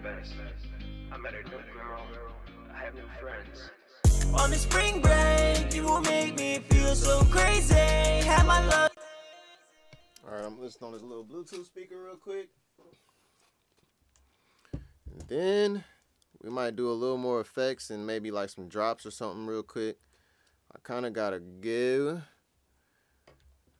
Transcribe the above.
best. I met a new girl, I have new friends. On the spring break, you will make me feel so crazy. Have my love. Alright, I'm listening on this little Bluetooth speaker real quick. And then we might do a little more effects and maybe like some drops or something real quick. I kind of gotta go.